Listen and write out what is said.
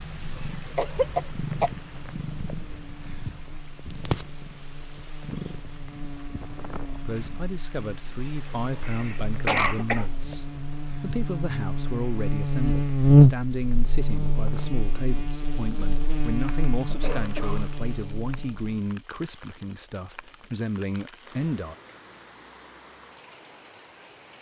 Because I discovered 3 £5 Bank of England notes. The people of the house were already assembled, standing and sitting by the small tables, appointment, with nothing more substantial than a plate of whitey green, crisp-looking stuff resembling endive